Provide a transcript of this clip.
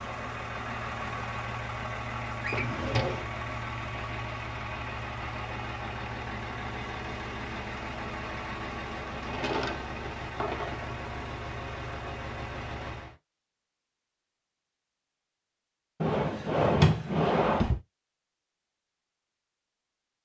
(no speech)